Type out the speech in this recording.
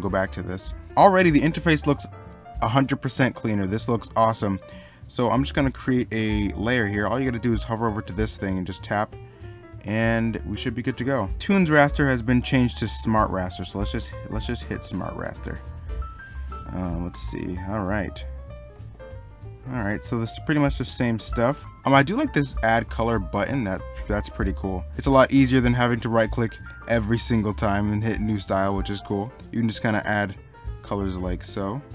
Go back to this. Already the interface looks 100% cleaner. This looks awesome. So I'm just going to create a layer here. All you got to do is hover over to this thing and just tap, and we should be good to go. Toons raster has been changed to smart raster. So let's just hit smart raster. Let's see. All right, so this is pretty much the same stuff. I do like this add color button. That's pretty cool. It's a lot easier than having to right click every single time and hit new style, which is cool. You can just kind of add colors like so.